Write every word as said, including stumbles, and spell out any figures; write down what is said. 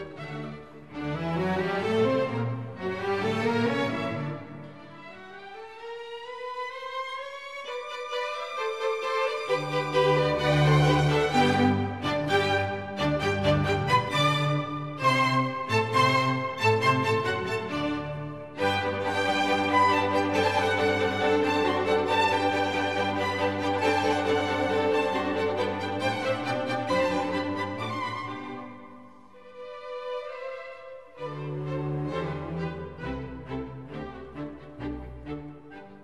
(no speech)